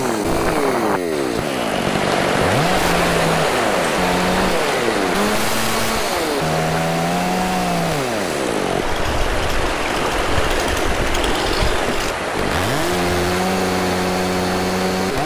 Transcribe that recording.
(no speech)